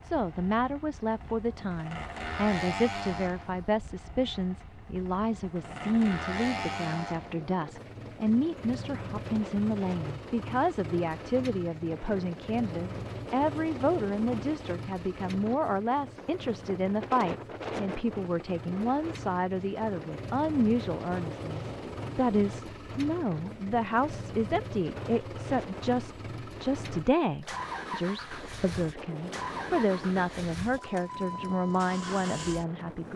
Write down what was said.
So the matter was left for the time, and as if to verify Beth's suspicions, Eliza was seen to leave the grounds after dusk and meet Mr. Hopkins in the lane. Because of the activity of the opposing candidate, every voter in the district had become more or less interested in the fight, and people were taking one side or the other with unusual earnestness. That is, no, the house is empty, except just today, observed Kenneth, for there's nothing in her character to remind one of the unhappy girl.